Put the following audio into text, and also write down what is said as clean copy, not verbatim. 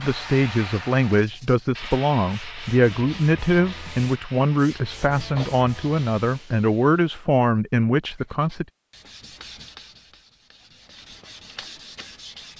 the stages of language does this belong? The agglutinative, in which one root is fastened on to another, and a word is formed in which the constitution